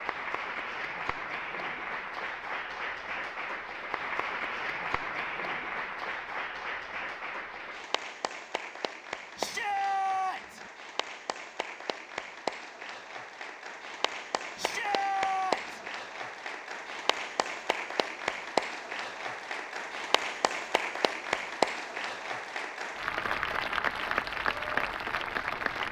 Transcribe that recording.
(no speech)